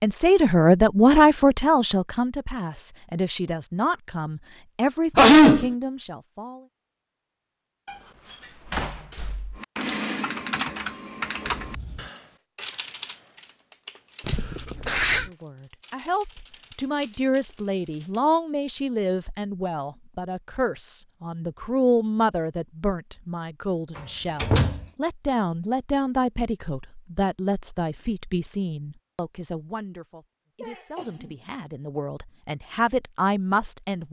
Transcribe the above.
and say to her that what I foretell shall come to pass, and if she does not come, everything in the kingdom shall fall. Word. A health to my dearest lady, long may she live and well, but a curse on the cruel mother that burnt my golden shell. Let down thy petticoat, that lets thy feet be seen. Cloak is a wonderful thing. It is seldom to be had in the world, and have it I must and